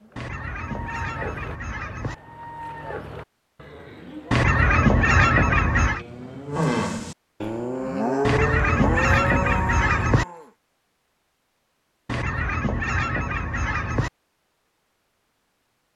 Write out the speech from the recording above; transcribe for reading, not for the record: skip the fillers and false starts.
(no speech)